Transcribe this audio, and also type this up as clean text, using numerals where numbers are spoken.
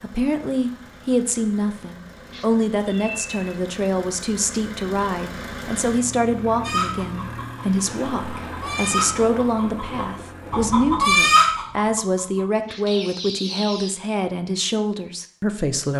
Apparently, he had seen nothing, only that the next turn of the trail was too steep to ride, and so he started walking again. And his walk, as he strode along the path, was new to her, as was the erect way with which he held his head and his shoulders. Her face lit up